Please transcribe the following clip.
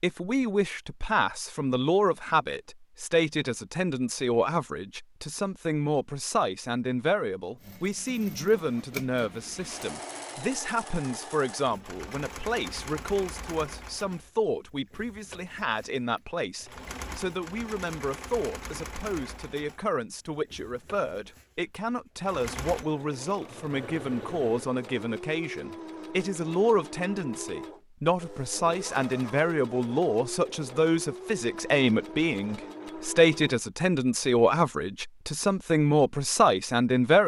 If we wish to pass from the law of habit, stated as a tendency or average, to something more precise and invariable, we seem driven to the nervous system. This happens, for example, when a place recalls to us some thought we previously had in that place, so that we remember a thought as opposed to the occurrence to which it referred. It cannot tell us what will result from a given cause on a given occasion. It is a law of tendency, not a precise and invariable law such as those of physics aim at being, stated as a tendency or average to something more precise and invariable.